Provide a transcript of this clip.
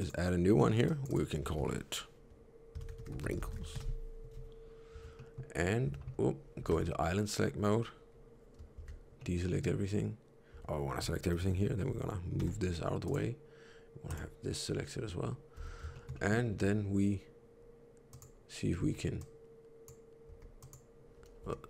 is add a new one here. We can call it wrinkles. And go into island select mode. Deselect everything. Oh, I want to select everything here. Then we're going to move this out of the way. We want to have this selected as well. And then we see if we can